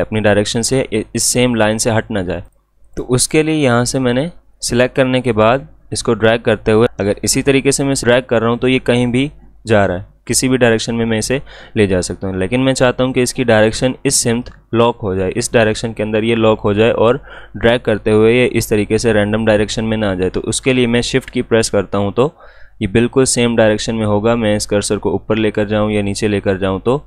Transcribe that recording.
अपनी डायरेक्शन से इस सेम लाइन से हट ना जाए। तो उसके लिए यहाँ से मैंने सिलेक्ट करने के बाद इसको ड्रैग करते हुए अगर इसी तरीके से मैं ड्रैग कर रहा हूँ तो ये कहीं भी जा रहा है, किसी भी डायरेक्शन में मैं इसे ले जा सकता हूँ। लेकिन मैं चाहता हूँ कि इसकी डायरेक्शन इस सिम्थ लॉक हो जाए, इस डायरेक्शन के अंदर ये लॉक हो जाए और ड्रैग करते हुए ये इस तरीके से रैंडम डायरेक्शन में ना आ जाए। तो उसके लिए मैं शिफ्ट की प्रेस करता हूँ तो ये बिल्कुल सेम डायरेक्शन में होगा। मैं इस कर्सर को ऊपर लेकर जाऊँ या नीचे लेकर जाऊँ तो